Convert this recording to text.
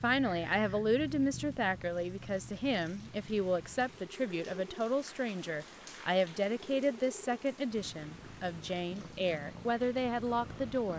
Finally, I have alluded to Mr. Thackeray because to him, if he will accept the tribute of a total stranger, I have dedicated this second edition of Jane Eyre. Whether they had locked the door